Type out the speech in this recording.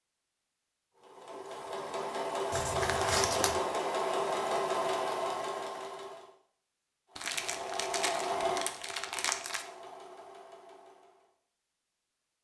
(no speech)